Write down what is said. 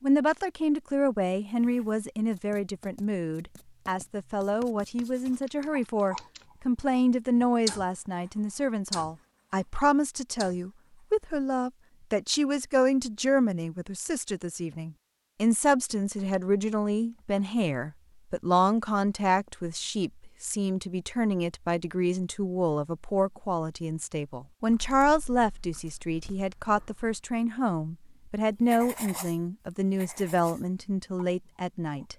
When the butler came to clear away, Henry was in a very different mood, asked the fellow what he was in such a hurry for, complained of the noise last night in the servants' hall. I promised to tell you, with her love, that she was going to Germany with her sister this evening. In substance it had originally been hair, but long contact with sheep seemed to be turning it by degrees into wool of a poor quality and staple. When Charles left Ducie Street he had caught the first train home, but had no inkling of the newest development until late at night.